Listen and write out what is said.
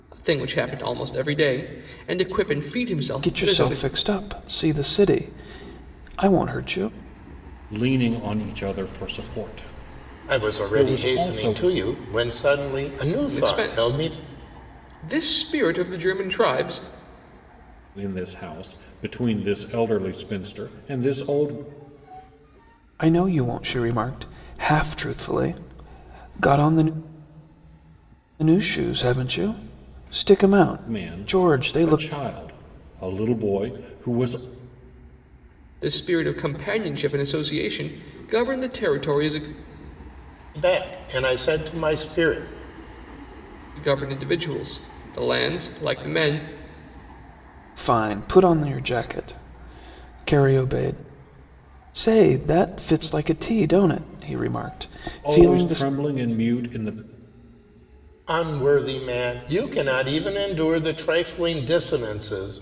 a thing which happened almost every day, and equip and feed himself. Get yourself fixed up. See the city. I won't hurt you. Leaning on each other for support. I was already hastening to you when suddenly a new thought held me. This spirit of the German tribes in this house, between this elderly spinster and this old... I know you won't, she remarked, half truthfully. Got on the new shoes, haven't you? Stick 'em out. Man, George, they look... A child, a little boy who was... This spirit of companionship and association governed the territory as a... Back, and I said to my spirit... govern individuals. The lands, like the men... Fine, put on your jacket. Carrie obeyed. Say, that fits like a T, don't it? He remarked. Always trembling and mute in the... Unworthy man, you cannot even endure the trifling dissonances